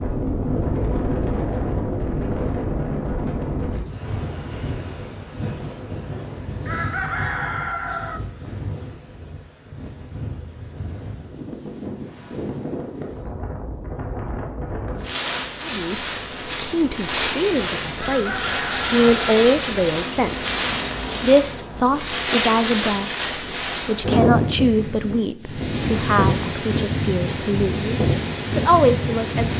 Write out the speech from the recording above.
Seem to fear the place through an old rail fence. This thought is as a death, which cannot choose but weep, to have a creature fears to lose, but always to look as